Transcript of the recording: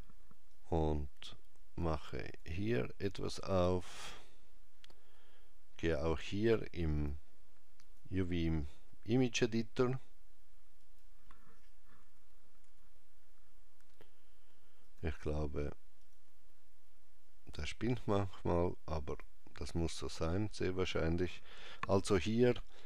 und mache hier etwas auf, gehe auch hier im UV Image Editor, ich glaube, das spinnt manchmal, aber das muss so sein, sehr wahrscheinlich. Also hier